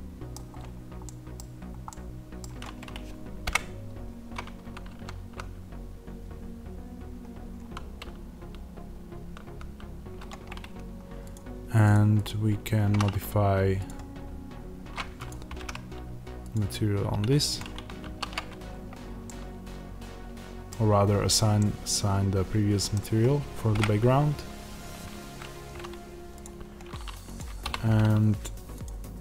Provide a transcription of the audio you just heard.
And we can modify material on this, or rather assign the previous material for the background. And